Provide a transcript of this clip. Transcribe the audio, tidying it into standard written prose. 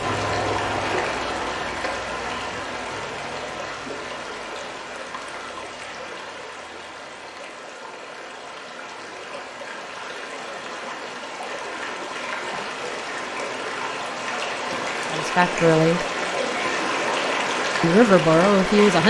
Satisfactorily. In Riverboro, if he was 100